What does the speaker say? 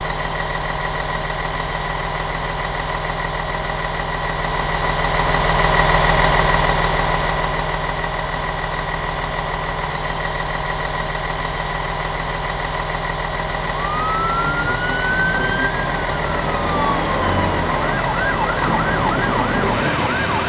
(no speech)